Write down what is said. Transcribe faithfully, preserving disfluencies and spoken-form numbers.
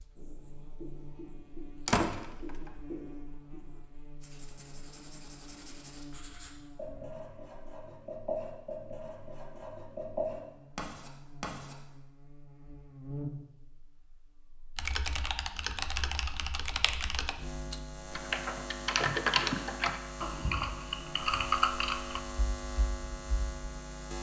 (no speech)